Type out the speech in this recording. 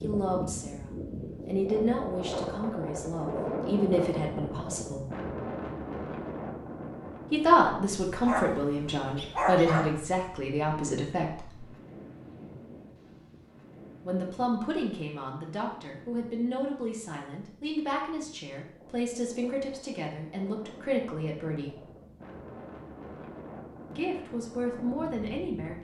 He loved Sarah, and he did not wish to conquer his love, even if it had been possible. He thought this would comfort William John, but it had exactly the opposite effect. When the plum pudding came on, the doctor, who had been notably silent, leaned back in his chair, placed his fingertips together, and looked critically at Bertie. Gift was worth more than any American